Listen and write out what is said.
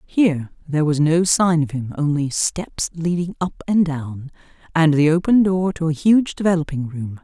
Here there was no sign of him, only steps leading up and down, and the open door to a huge developing room.